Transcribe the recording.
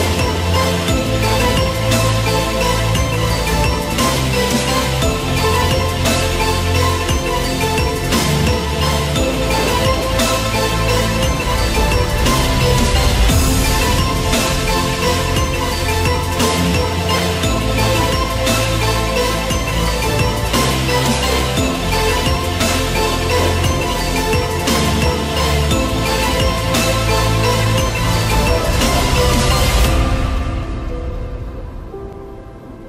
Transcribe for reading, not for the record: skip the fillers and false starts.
(no speech)